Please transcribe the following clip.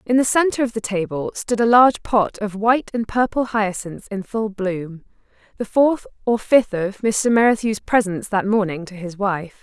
In the center of the table stood a large pot of white and purple hyacinths in full bloom, the 4th or 5th of Mr. Merrithew's presents that morning to his wife.